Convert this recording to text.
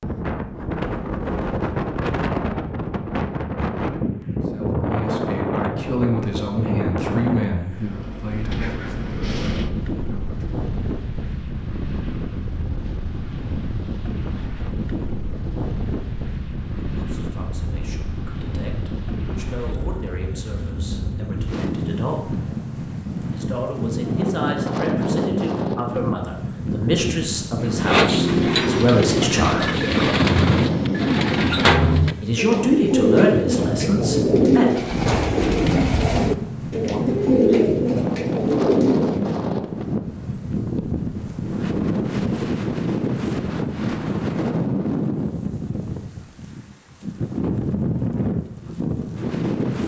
Self-made escape by killing with his own hand 3 men who played everything. It's a fascination you could detect, which no ordinary observers ever detected at all. His daughter was in his eyes the representative of her mother, the mistress of his house, as well as his child. It is your duty to learn his lessons, and